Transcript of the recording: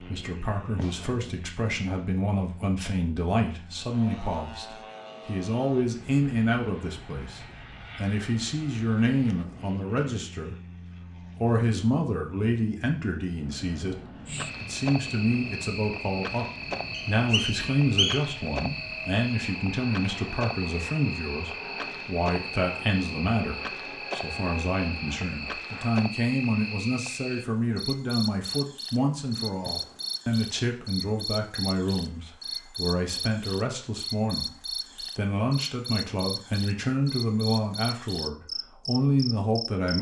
Mr. Parker, whose first expression had been one of unfeigned delight, suddenly paused. He is always in and out of this place, and if he sees your name on the register, or his mother, Lady Enterdean, sees it, it seems to me it's about all up. Now, if his claim is a just one, and if you can tell me Mr. Parker is a friend of yours, why, that ends the matter, so far as I am concerned. The time came when it was necessary for me to put down my foot once and for all, and a chip and drove back to my rooms, where I spent a restless morning, then lunched at my club and returned to the Milan afterward, only in the hope that I